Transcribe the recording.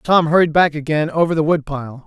Tom hurried back again over the woodpile.